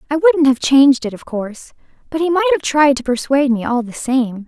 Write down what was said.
I wouldn't have changed it, of course, but he might have tried to persuade me all the same.